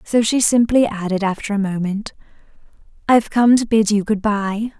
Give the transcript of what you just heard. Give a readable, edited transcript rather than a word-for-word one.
so she simply added after a moment, "I've come to bid you goodbye.